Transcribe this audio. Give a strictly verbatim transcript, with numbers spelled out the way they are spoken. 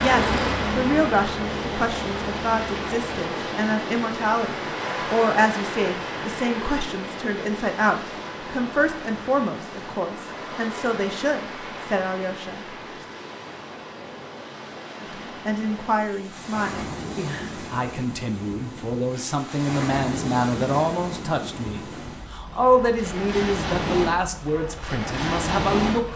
Yes, the real Russian questions of God's existence and of immortality, or, as you say, the same questions turned inside out, come first and foremost, of course, and so they should," said Alyosha. An inquiring smile. I continued, for there was something in the man's manner that almost touched me. "All that is needed is that the last words printed must have a look